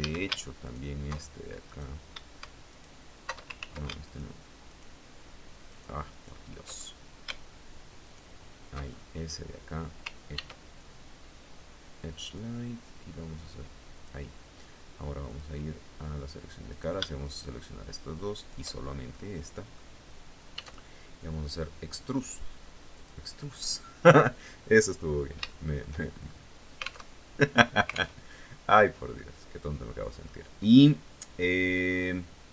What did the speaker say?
De hecho, también este de acá. No, este no. Ah, por Dios. Ahí, ese de acá. Edge Light. Y vamos a hacer ahí. Ahora vamos a ir a la selección de caras y vamos a seleccionar estas dos y solamente esta. Y vamos a hacer extrude. Eso estuvo bien. Ay, por Dios, qué tonto me acabo de sentir. Y